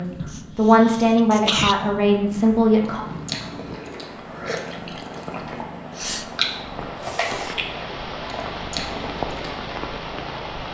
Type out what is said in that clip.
The one standing by the cot, arrayed in simple yet